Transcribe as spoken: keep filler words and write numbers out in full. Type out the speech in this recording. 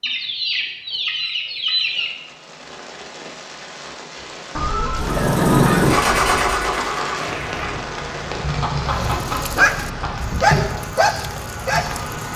(no speech)